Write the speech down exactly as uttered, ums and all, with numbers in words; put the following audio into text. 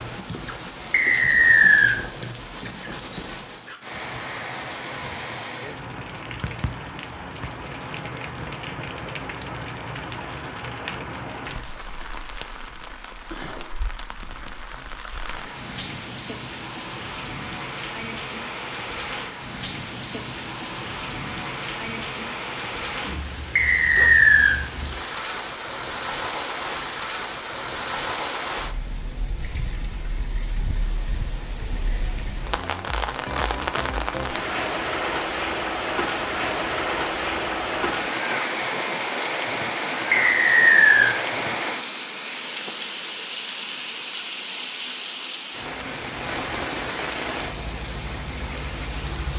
(no speech)